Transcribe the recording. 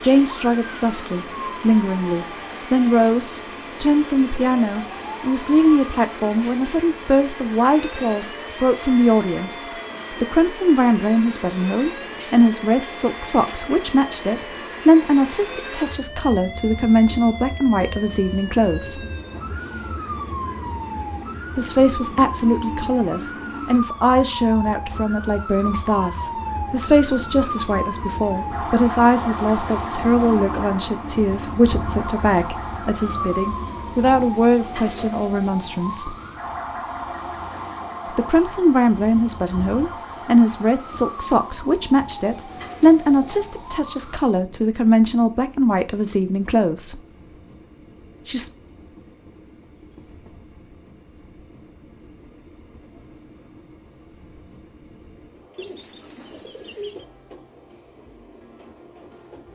Jane struck it softly, lingeringly, then rose, turned from the piano, and was leaving the platform when a sudden burst of wild applause broke from the audience. The crimson rambler in his buttonhole, and his red silk socks which matched it, lent an artistic touch of colour to the conventional black and white of his evening clothes. His face was absolutely colourless, and his eyes shone out from it like burning stars. His face was just as white as before, but his eyes had lost that terrible look of unshed tears which had sent her back, at his bidding, without a word of question or remonstrance. The crimson rambler in his buttonhole, and his red silk socks which matched it, lent an artistic touch of colour to the conventional black and white of his evening clothes.